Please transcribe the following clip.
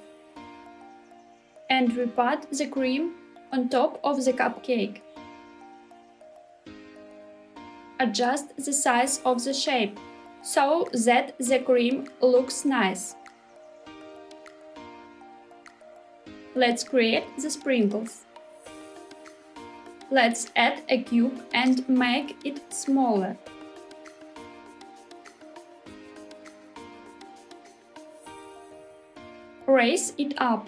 And we pat the cream on top of the cupcake. Adjust the size of the shape so that the cream looks nice. Let's create the sprinkles. Let's add a cube and make it smaller. Raise it up.